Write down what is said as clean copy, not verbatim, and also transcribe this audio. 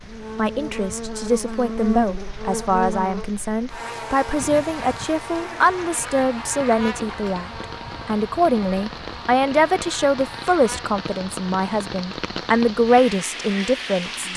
my interest to disappoint them both, as far as I am concerned, by preserving a cheerful, undisturbed serenity throughout, and accordingly, I endeavor to show the fullest confidence in my husband, and the greatest indifference